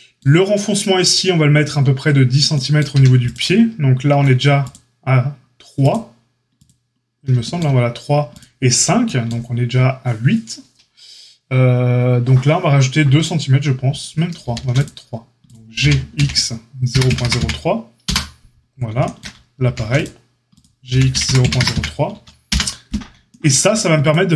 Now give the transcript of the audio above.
Le renfoncement ici, on va le mettre à peu près de 10 cm au niveau du pied. Donc là, on est déjà à 3. Il me semble, hein, voilà, 3 et 5. Donc on est déjà à 8. Donc là, on va rajouter 2 cm, je pense. Même 3. On va mettre 3. Donc GX 0.03. Voilà. Là, pareil. GX 0.03. Et ça va me permettre de